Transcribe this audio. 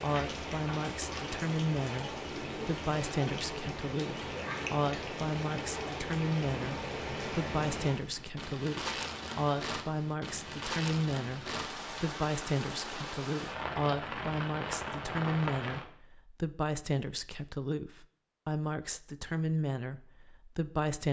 or by Mark's determined manner, the bystanders kept aloof, or by Mark's determined manner, the bystanders kept aloof, or by Mark's determined manner, the bystanders kept aloof, or by Mark's determined manner, the bystanders kept aloof, by Mark's determined manner, the bystanders